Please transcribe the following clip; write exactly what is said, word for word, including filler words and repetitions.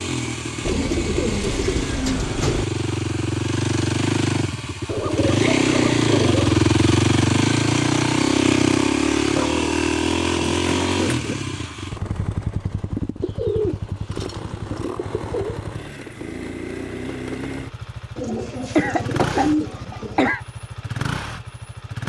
(no speech)